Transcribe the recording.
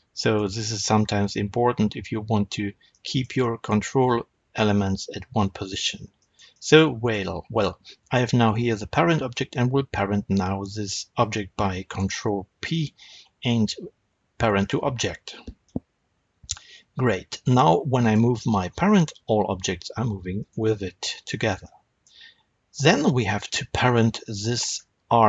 So this is sometimes important if you want to keep your control elements at one position. So well, I have now here the parent object and will parent now this object by Control P and parent to object. Great. Now when I move my parent, all objects are moving with it together. Then we have to parent this